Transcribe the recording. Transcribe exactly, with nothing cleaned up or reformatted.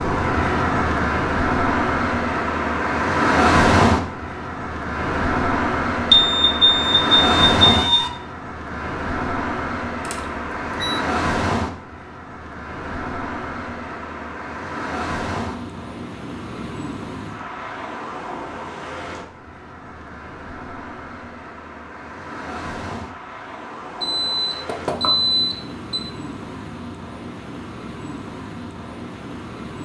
(no speech)